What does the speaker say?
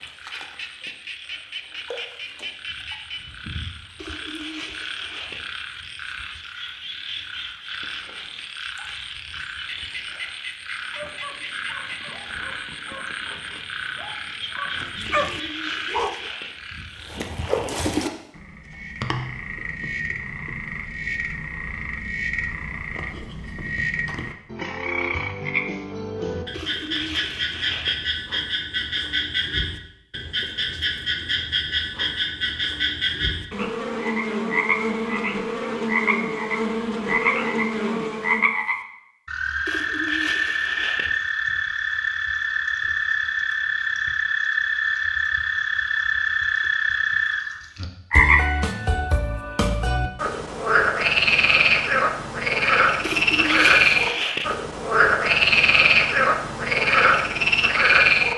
(no speech)